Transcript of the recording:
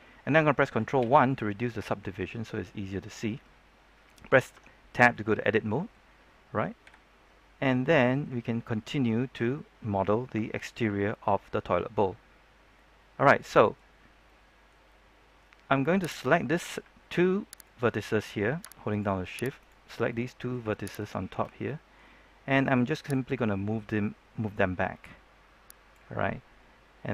And then I'm going to press Ctrl 1 to reduce the subdivision so it's easier to see. Press Tab to go to edit mode, right? And then we can continue to model the exterior of the toilet bowl. Alright, so I'm going to select this two vertices here, holding down the Shift, select these two vertices on top here, and I'm just simply going to move them back. Alright,